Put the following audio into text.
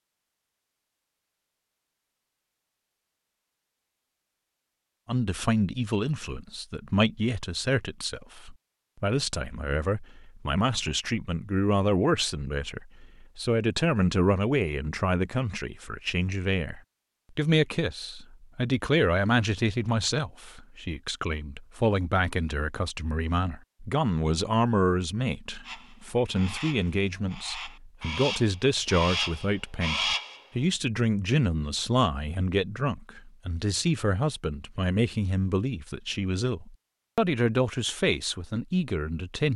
undefined evil influence that might yet assert itself. By this time, however, my master's treatment grew rather worse than better, so I determined to run away and try the country for a change of air. "Give me a kiss. I declare I am agitated myself," she exclaimed, falling back into her customary manner. Gunn was armourer's mate, fought in 3 engagements, and got his discharge without pension. He used to drink gin on the sly and get drunk, and deceive her husband by making him believe that she was ill. Studied her daughter's face with an eager and attentive